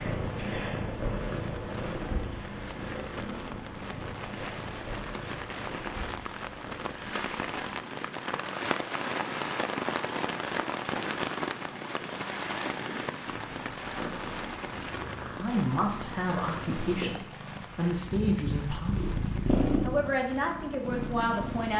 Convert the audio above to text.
I must have occupation, and the stage was impossible. However, I did not think it worthwhile to point out